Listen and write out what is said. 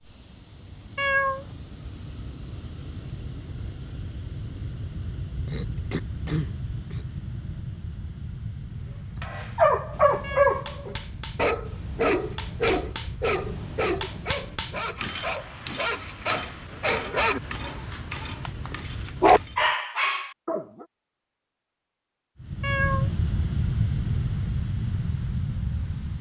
(no speech)